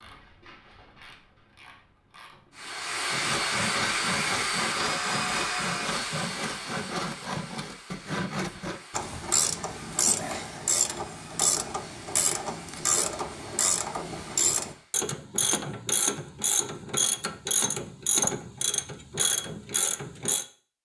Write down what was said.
(no speech)